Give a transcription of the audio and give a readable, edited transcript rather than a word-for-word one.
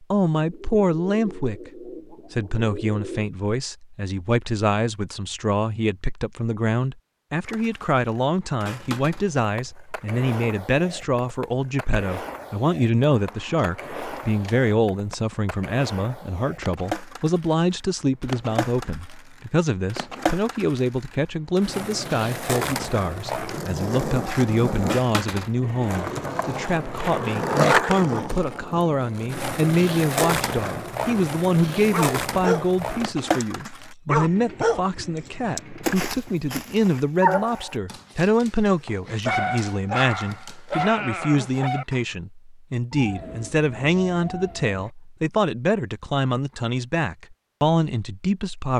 "Oh, my poor Lampwick," said Pinocchio in a faint voice, as he wiped his eyes with some straw he had picked up from the ground. After he had cried a long time, he wiped his eyes, and then he made a bed of straw for old Geppetto. I want you to know that the shark, being very old and suffering from asthma and heart trouble, was obliged to sleep with his mouth open. Because of this, Pinocchio was able to catch a glimpse of the sky filled with stars. As he looked up through the open jaws of his new home, the trap caught me, and the farmer put a collar on me and made me a watchdog. He was the one who gave me the 5 gold pieces for you. But I met the fox and the cat, who took me to the Inn of the Red Lobster. Geppetto and Pinocchio, as you can easily imagine, did not refuse the invitation. Indeed, instead of hanging on to the tail, they thought it better to climb on the tunny's back. Fallen into deepest poverty,